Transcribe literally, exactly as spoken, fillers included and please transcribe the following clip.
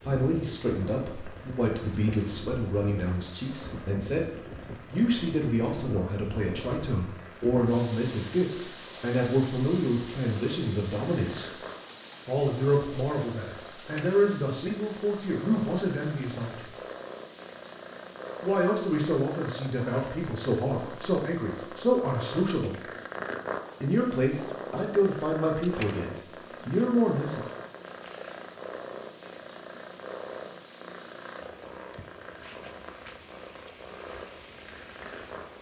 Finally, he straightened up, wiped the beads of sweat running down his cheeks, and said, "You see that we also know how to play a tritone, or an augmented fifth, and that we're familiar with transitions of dominance." All of Europe marveled at it, and there isn't a single courtier who wasn't envious of it. Why else do we so often see devout people so hard, so angry, so unsociable? In your place, I'd go to find my people again. You're more nicer.